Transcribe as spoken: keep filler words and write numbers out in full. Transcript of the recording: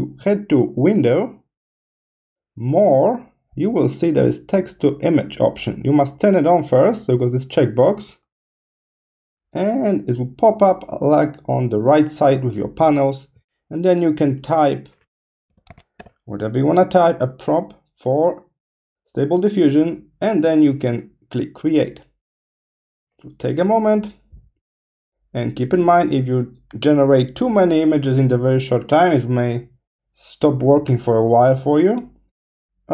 head to Window, More, you will see there is Text to Image option. You must turn it on first, so because this checkbox, and it will pop up like on the right side with your panels, and then you can type whatever you want to type, a prompt for Stable Diffusion, and then you can click Create. So take a moment, and keep in mind, if you generate too many images in a very short time, it may stop working for a while for you.